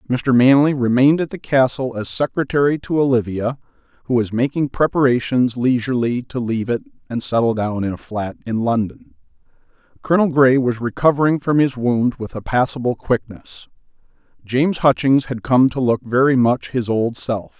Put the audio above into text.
Mr. Manley remained at the castle as secretary to Olivia, who was making preparations leisurely to leave it and settle down in a flat in London. Colonel Grey was recovering from his wound with a passable quickness. James Hutchings had come to look very much his old self.